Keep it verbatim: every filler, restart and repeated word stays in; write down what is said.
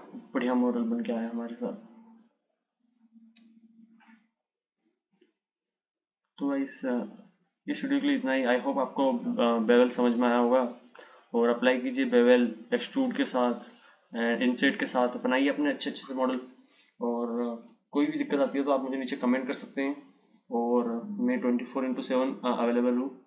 बढ़िया मॉडल बन के आया हमारे साथ। तो इस इस वीडियो के लिए इतना ही। आई होप आपको बेवल समझ में आया होगा, और अप्लाई कीजिए बेवल एक्सट्रूड के साथ एंड इनसेट के साथ, बनाइए अपने अच्छे अच्छे से मॉडल। और कोई भी दिक्कत आती है तो आप मुझे नीचे कमेंट कर सकते हैं, और मैं twenty four into seven available हूँ।